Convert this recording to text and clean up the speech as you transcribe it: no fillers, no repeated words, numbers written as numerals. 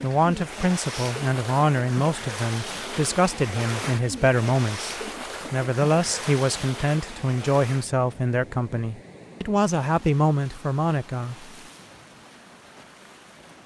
The want of principle and of honor in most of them disgusted him in his better moments. Nevertheless, he was content to enjoy himself in their company. It was a happy moment for Monica.